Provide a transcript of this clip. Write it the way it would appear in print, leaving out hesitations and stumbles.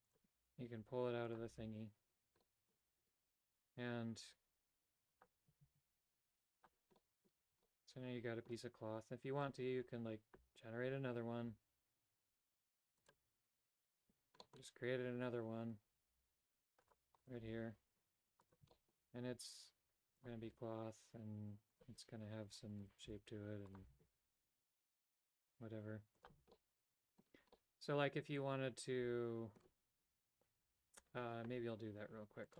You can pull it out of the thingy. And so now you got a piece of cloth. If you want to, you can like generate another one. Just created another one right here. And it's going to be cloth, and it's going to have some shape to it and whatever. So like if you wanted to, maybe I'll do that real quick.